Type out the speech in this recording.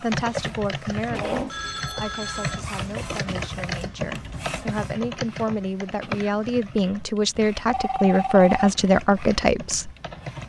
Fantastical or chimerical, hypostases have no formation or nature. They have any conformity with that reality of being to which they are tactically referred as to their archetypes.